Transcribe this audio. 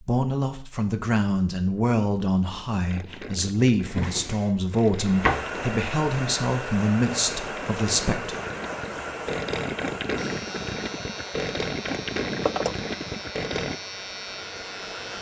Borne aloft from the ground and whirled on high as a leaf in the storms of autumn, he beheld himself in the midst of the spectre.